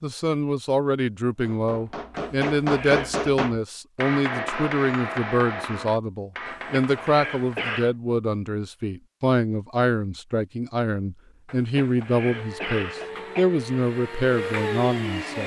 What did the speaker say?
The sun was already drooping low, and in the dead stillness, only the twittering of the birds was audible, and the crackle of the dead wood under his feet, clang of iron striking iron, and he redoubled his pace. There was no repair going on in the cell.